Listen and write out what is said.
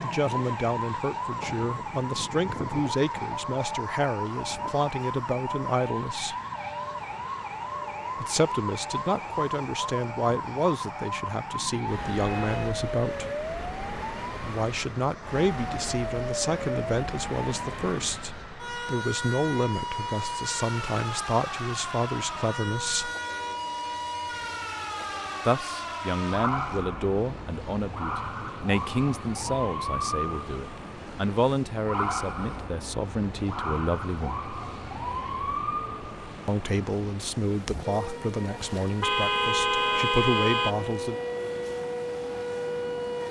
gentleman down in Hertfordshire, on the strength of whose acres Master Harry is flaunting it about in idleness. But Septimus did not quite understand why it was that they should have to see what the young man was about. Why should not Grey be deceived on the second event as well as the first? There was no limit, Augustus sometimes thought, to his father's cleverness. Thus young men will adore and honour beauty. Nay, kings themselves, I say, will do it, and voluntarily submit their sovereignty to a lovely woman. On table and smoothed the cloth for the next morning's breakfast. She put away bottles of